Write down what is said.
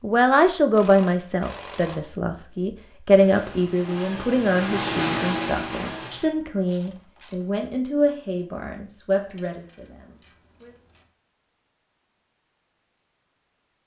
"Well, I shall go by myself," said Veselovsky, getting up eagerly and putting on his shoes and stockings. Washed and clean, they went into a hay barn, swept ready for them.